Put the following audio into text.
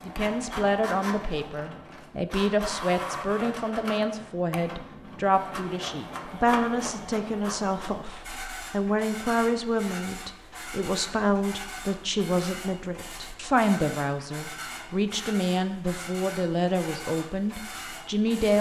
The pen splattered on the paper. A bead of sweat spurting from the man's forehead dropped through the sheet. The Baroness had taken herself off, and when inquiries were made, it was found that she was at Madrid. Find the rouser. Reached the man before the letter was opened. Jimmy Dale